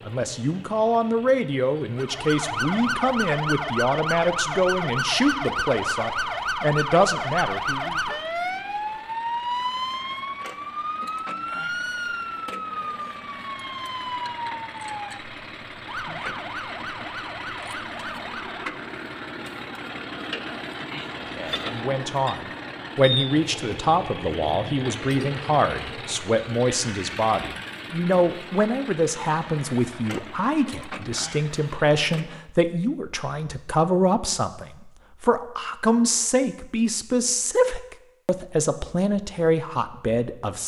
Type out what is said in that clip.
Unless you call on the radio, in which case we come in with the automatics going and shoot the place up, and it doesn't matter who we get. And went on. When he reached the top of the wall, he was breathing hard. Sweat moistened his body. You know, whenever this happens with you, I get a distinct impression that you are trying to cover up something. For Occam's sake, be specific. Earth as a planetary hotbed of